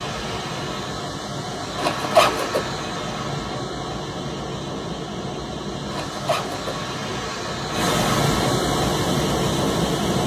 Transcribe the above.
(no speech)